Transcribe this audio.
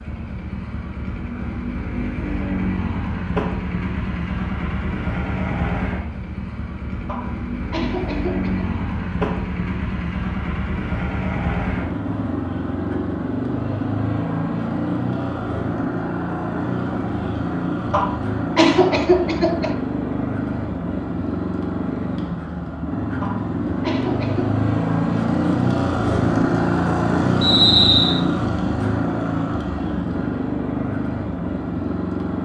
(no speech)